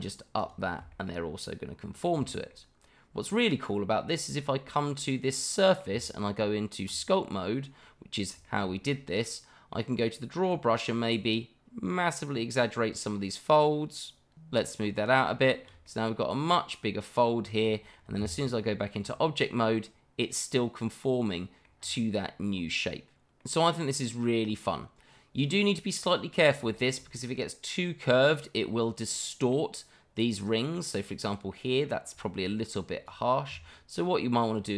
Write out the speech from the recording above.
just up that, and they're also going to conform to it. What's really cool about this is if I come to this surface and I go into sculpt mode, which is how we did this, I can go to the draw brush and maybe massively exaggerate some of these folds. Let's smooth that out a bit. So now we've got a much bigger fold here, and then as soon as I go back into object mode, it's still conforming to that new shape. So I think this is really fun. You do need to be slightly careful with this, because if it gets too curved, it will distort these rings. So for example here, that's probably a little bit harsh. So what you might want to do